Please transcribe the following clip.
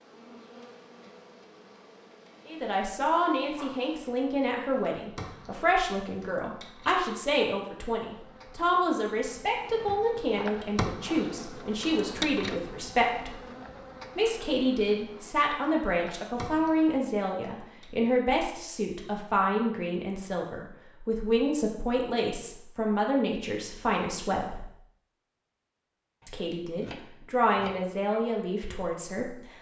that I saw Nancy Hanks Lincoln at her wedding. A fresh-looking girl, I should say over 20. Tom was a respectable mechanic and could choose, and she was treated with respect. Miss Katydid sat on the branch of a flowering azalea, in her best suit of fine green and silver, with wings of point lace from Mother Nature's finest web. Katydid, drawing an azalea leaf towards her,